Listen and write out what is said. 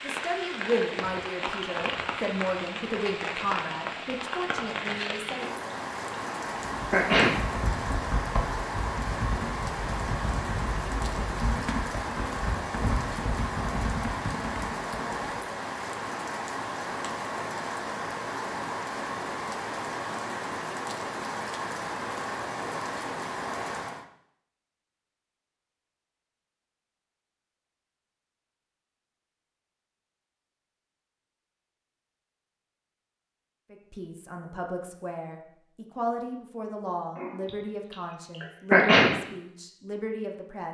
The study of women, my dear Peter, said Morgan with a wink at Conrad, which fortunately was safe. Peace on the public square, equality before the law, liberty of conscience, liberty of speech, liberty of the press.